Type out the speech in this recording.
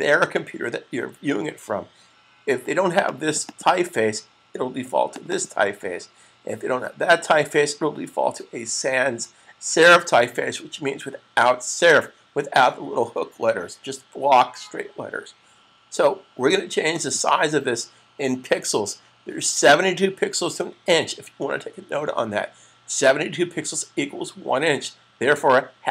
the error computer that you're viewing it from. If they don't have this typeface, it'll default to this typeface. If they don't have that typeface, it'll default to a sans serif typeface, which means without serif, without the little hook letters, just block straight letters. So we're going to change the size of this in pixels. There's 72 pixels to an inch, if you want to take a note on that. 72 pixels equals 1 inch. Therefore,